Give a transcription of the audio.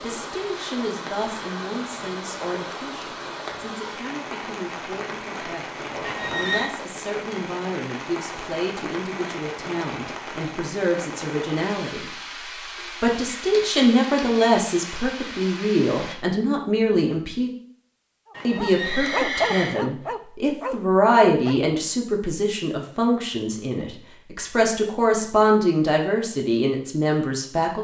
Distinction is thus in one sense artificial, since it cannot become important or practical unless a certain environment gives play to individual talent and preserves its originality. But distinction nevertheless is perfectly real, and not merely imputes be a perfect heaven if the variety and superposition of functions in it expressed a corresponding diversity in its members' faculties